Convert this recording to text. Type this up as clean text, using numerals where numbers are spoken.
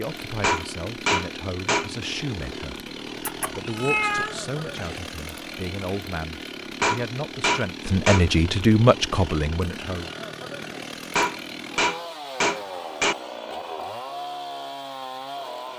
He occupied himself when at home as a shoemaker, but the walks took so much out of him, being an old man, he had not the strength and energy to do much cobbling when at home.